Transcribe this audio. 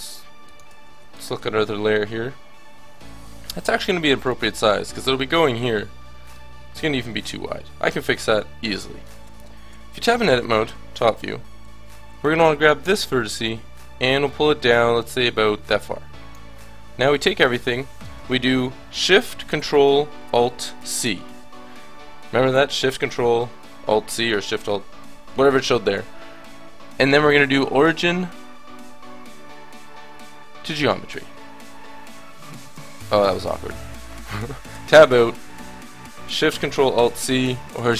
Let's look at another layer here. That's actually going to be an appropriate size because it'll be going here. It's going to even be too wide. I can fix that easily. If you tap in edit mode, top view, we're going to want to grab this vertice and we'll pull it down, let's say about that far. Now we take everything, we do Shift, Control, Alt, C. Remember that? Shift, Control, Alt, C, or Shift, Alt, whatever it showed there. And then we're going to do Origin to Geometry. Oh, that was awkward. Tab out, Shift, Control, Alt, C, Origin